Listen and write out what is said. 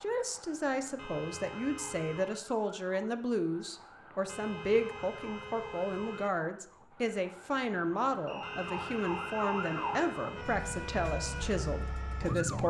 Just as I suppose that you'd say that a soldier in the Blues, or some big hulking corporal in the Guards, is a finer model of the human form than ever Praxiteles chiseled to this poor